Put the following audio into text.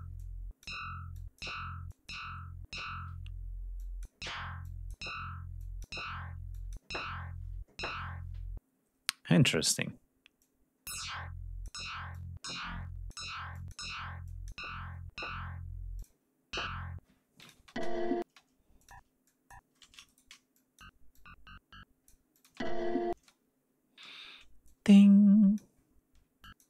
Interesting. Ding.